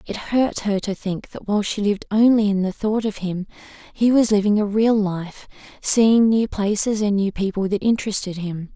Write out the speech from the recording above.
It hurt her to think that while she lived only in the thought of him, he was living a real life, seeing new places and new people that interested him.